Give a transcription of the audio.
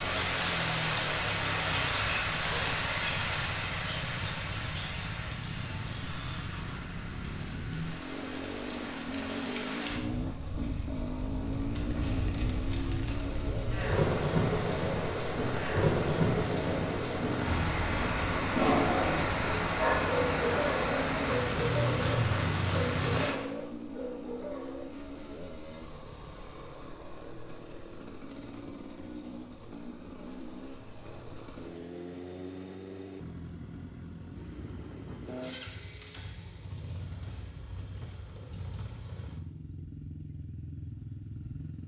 (no speech)